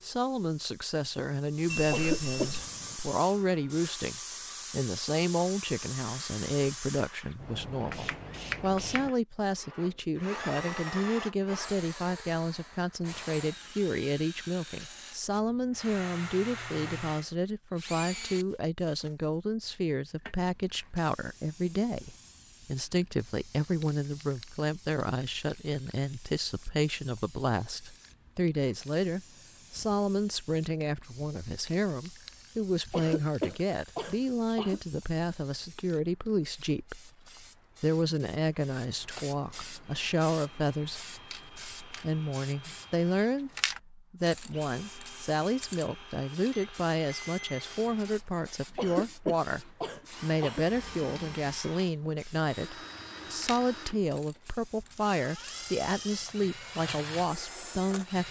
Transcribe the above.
Solomon's successor and a new bevy of hens were already roosting. In the same old chicken house, and egg production was normal. While Sally placidly chewed her cud and continued to give a steady 5 gallons of concentrated fury at each milking, Solomon's harem dutifully deposited from 5 to a dozen golden spheres of packaged powder every day. Instinctively, everyone in the room clamped their eyes shut in anticipation of a blast. 3 days later, Solomon, sprinting after one of his harem, who was playing hard to get, beelined into the path of a security police jeep. There was an agonized squawk, a shower of feathers, and mourning. They learned that 1. Sally's milk, diluted by as much as 400 parts of pure water, made a better fuel than gasoline when ignited. A solid tail of purple fire, the Atlas leaped like a wasp stung